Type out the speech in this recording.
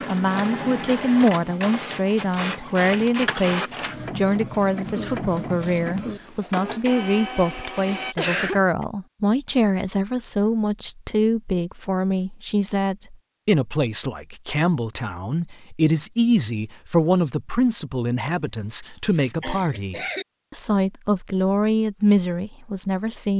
A man who had taken Mort at one straight on squarely in the face during the course of his football career was not to be rebuffed by a slip of a girl. "My chair is ever so much too big for me," she said. "In a place like Campbelltown, it is easy for one of the principal inhabitants to make a party." The sight of Glory and misery was never seen